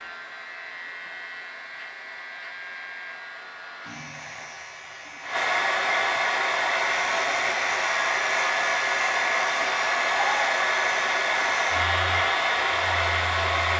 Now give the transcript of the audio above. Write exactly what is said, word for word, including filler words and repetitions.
(no speech)